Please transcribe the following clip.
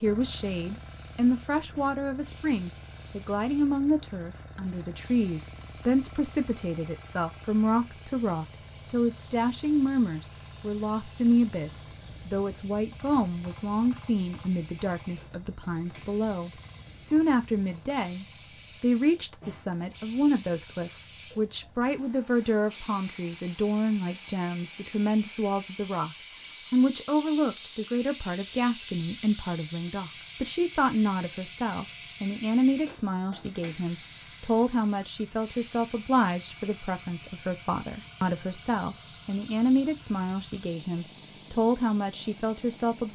Here was shade, and the fresh water of a spring that gliding among the turf under the trees thence precipitated itself from rock to rock till its dashing murmurs were lost in the abyss, though its white foam was long seen amid the darkness of the pines below. Soon after midday they reached the summit of one of those cliffs, which, bright with the verdure of palm trees, adorn like gems the tremendous walls of the rocks, and which overlooked the greater part of Gascony and part of Languedoc. But she thought not of herself, and the animated smile she gave him told how much she felt herself obliged for the preference of her father. Not of herself, and the animated smile she gave him told how much she felt herself